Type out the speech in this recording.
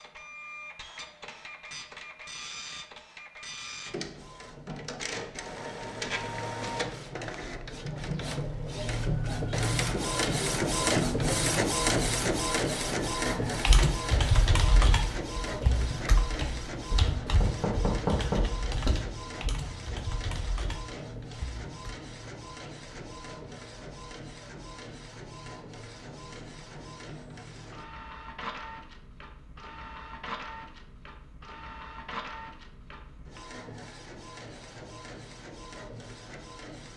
(no speech)